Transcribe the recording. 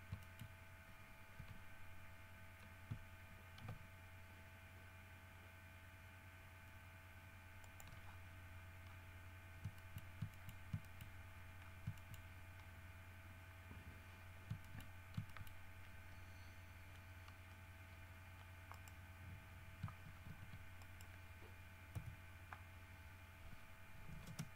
(no speech)